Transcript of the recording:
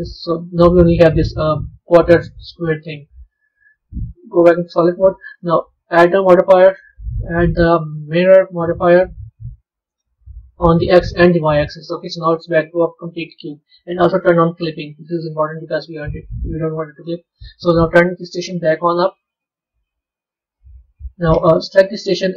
So now we only have this water square thing. Go back in solid mode. Now add the modifier, add the mirror modifier on the x and the y axis. Okay, so now it's back to a complete cube. And also turn on clipping. This is important because we don't want it to clip. So now turn the station back on up. Now select the station